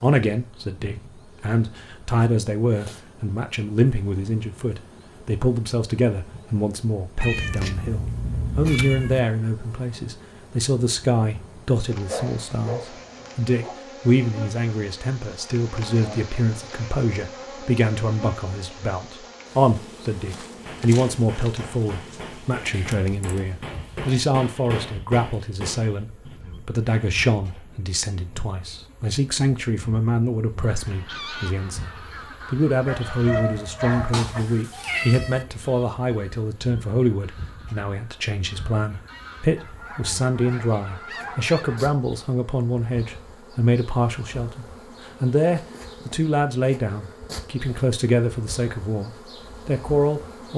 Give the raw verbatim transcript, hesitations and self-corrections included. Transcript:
On again, said Dick, and, tired as they were, and Matcham limping with his injured foot, they pulled themselves together and once more pelted down the hill. Only here and there in open places they saw the sky dotted with small stars. Dick, who even in his angriest temper still preserved the appearance of composure, began to unbuckle his belt. On, said Dick, and he once more pelted forward, Matcham trailing in the rear. The disarmed Forrester grappled his assailant, but the dagger shone and descended twice. I seek sanctuary from a man that would oppress me, was the answer. The good abbot of Holywood was a strong pillar for the weak. He had meant to follow the highway till the turn for Holywood, and now he had to change his plan. Pit was sandy and dry. A shock of brambles hung upon one hedge and made a partial shelter, and there the two lads lay down, keeping close together for the sake of warmth. Their quarrel